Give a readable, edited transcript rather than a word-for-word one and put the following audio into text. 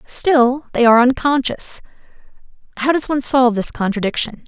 Still, they are unconscious. How does one solve this contradiction?